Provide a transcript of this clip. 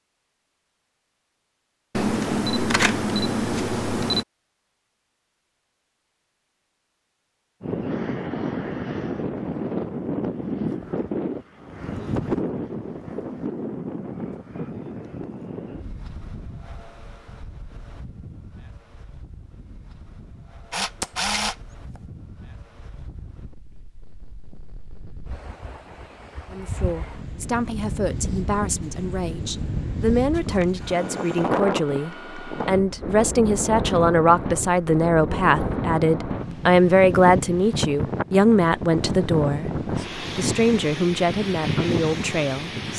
On the floor, stamping her foot in embarrassment and rage. The man returned Jed's greeting cordially, and, resting his satchel on a rock beside the narrow path, added, "I am very glad to meet you." Young Matt went to the door. The stranger whom Jed had met on the old trail